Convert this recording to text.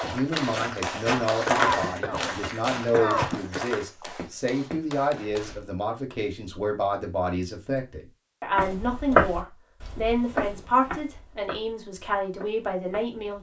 The human mind has no knowledge of the body and does not know it to exist save through the ideas of the modifications whereby the body is affected. And nothing more. Then the friends parted, and Eames was carried away by the night mail